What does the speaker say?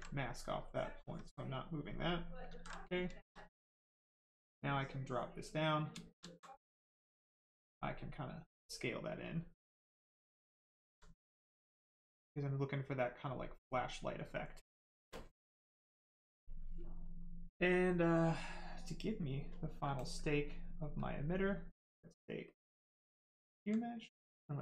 mask off that point, so I'm not moving that. Okay. Now I can drop this down. I can kind of scale that in, because I'm looking for that kind of like flashlight effect. And to give me the final stake of my emitter, let's take Q mesh.